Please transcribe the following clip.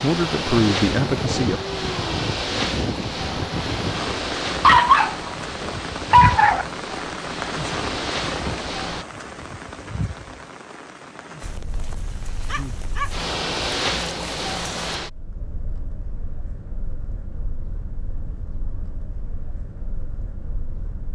in order to prove the efficacy of